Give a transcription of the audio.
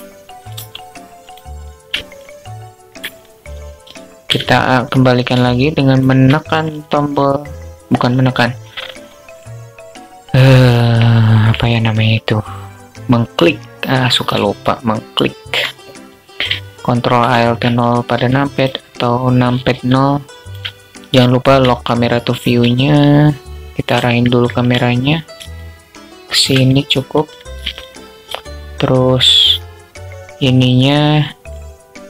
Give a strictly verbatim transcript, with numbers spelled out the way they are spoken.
Kita kembalikan lagi dengan menekan tombol, bukan menekan, uh, apa ya namanya itu, mengklik, ah suka lupa, mengklik Ctrl Alt nol pada numpad atau numpad nol. Jangan lupa lock kamera to view nya, kita arahin dulu kameranya ke sini cukup, terus ininya